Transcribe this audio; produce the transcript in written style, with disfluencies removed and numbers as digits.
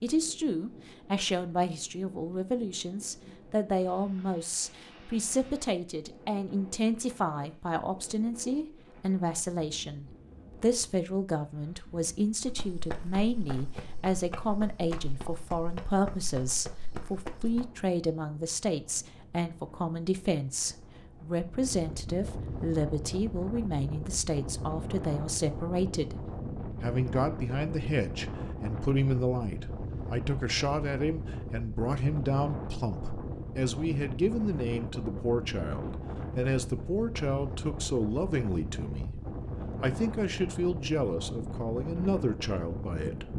It is true, as shown by history of all revolutions, that they are most precipitated and intensified by obstinacy and vacillation. This federal government was instituted mainly as a common agent for foreign purposes, for free trade among the states, and for common defense. Representative liberty will remain in the states after they are separated. Having got behind the hedge and put him in the light, I took a shot at him and brought him down plump. As we had given the name to the poor child, and as the poor child took so lovingly to me, I think I should feel jealous of calling another child by it.